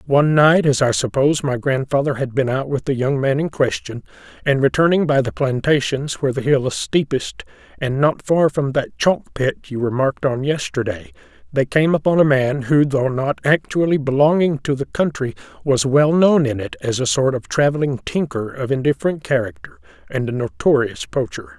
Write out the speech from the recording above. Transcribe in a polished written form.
One night, as I suppose my grandfather had been out with the young man in question, and returning by the plantations where the hill is steepest, and not far from that chalk pit you remarked on yesterday, they came upon a man who, though not actually belonging to the country, was well known in it as a sort of traveling tinker of indifferent character, and a notorious poacher.